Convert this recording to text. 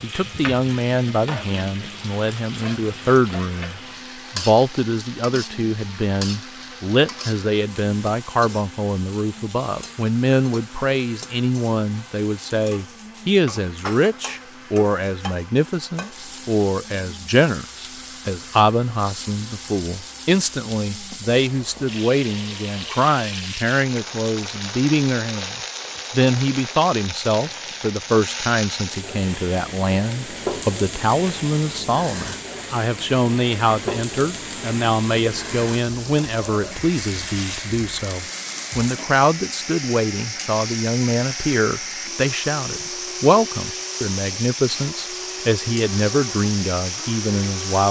He took the young man by the hand and led him into a third room, vaulted as the other two had been, lit as they had been by carbuncle in the roof above. When men would praise anyone, they would say, "He is as rich, or as magnificent, or as generous as Aben Hassan the Fool." Instantly, they who stood waiting began crying and tearing their clothes and beating their hands. Then he bethought himself, for the first time since he came to that land, of the talisman of Solomon. "I have shown thee how to enter, and thou mayest go in whenever it pleases thee to do so." When the crowd that stood waiting saw the young man appear, they shouted, "Welcome!" in magnificence as he had never dreamed of, even in his wildest